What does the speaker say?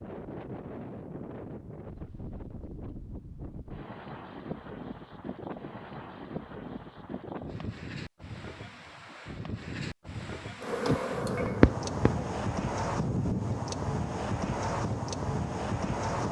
(no speech)